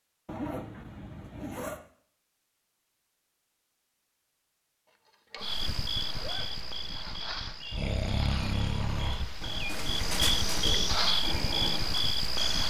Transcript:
(no speech)